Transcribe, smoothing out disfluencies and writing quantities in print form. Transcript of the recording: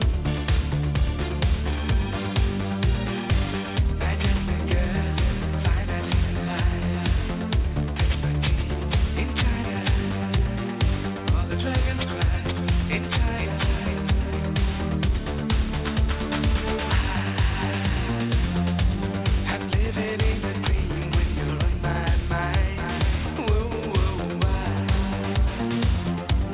(no speech)